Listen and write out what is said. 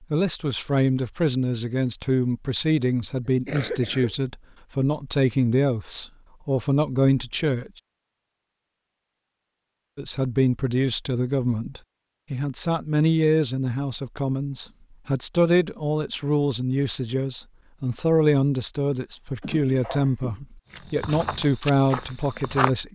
A list was framed of prisoners against whom proceedings had been instituted for not taking the oaths, or for not going to church. This had been produced to the government. He had sat many years in the House of Commons, had studied all its rules and usages, and thoroughly understood its peculiar temper, yet not too proud to pocket illicit